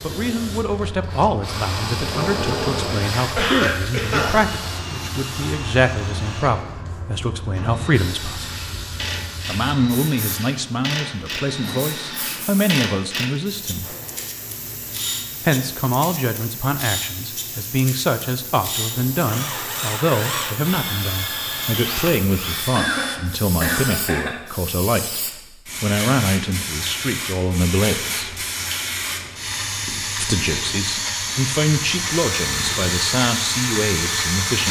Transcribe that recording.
But reason would overstep all its bounds if it undertook to explain how freedom is indeed practical, which would be exactly the same problem as to explain how freedom is possible. A man only has nice manners and a pleasant voice, how many of us can resist him? Hence come all judgments upon actions as being such as ought to have been done, although they have not been done. I got playing with the fire until my pinafore caught a light, when I ran out into the street all in a blaze. To gypsies, and found cheap lodgings by the South Sea waves and the fishing